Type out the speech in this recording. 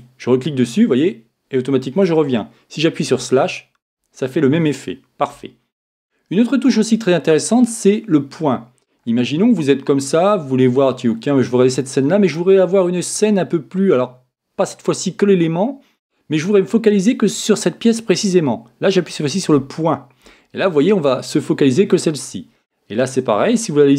Je reclique dessus, vous voyez, et automatiquement je reviens. Si j'appuie sur slash, ça fait le même effet. Parfait. Une autre touche aussi très intéressante, c'est le point. Imaginons que vous êtes comme ça, vous voulez voir, tiens, je voudrais cette scène-là, mais je voudrais avoir une scène un peu plus, alors pas cette fois-ci que l'élément, mais je voudrais me focaliser que sur cette pièce précisément. Là, j'appuie cette fois-ci sur le point. Et là, vous voyez, on va se focaliser que celle-ci. Et là, c'est pareil, si vous allez